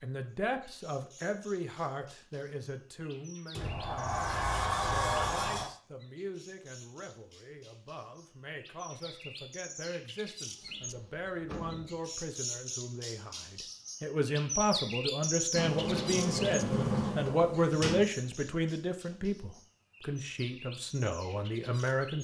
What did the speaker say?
In the depths of every heart there is a tomb and a tomb. The lights, the music, and revelry above may cause us to forget their existence and the buried ones or prisoners whom they hide. It was impossible to understand what was being said, and what were the relations between the different people. A sheet of snow on the American